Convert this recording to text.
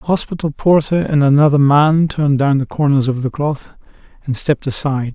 Hospital porter and another man turned down the corners of the cloth and stepped aside.